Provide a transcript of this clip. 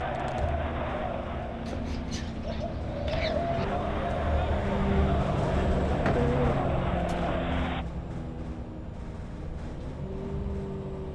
(no speech)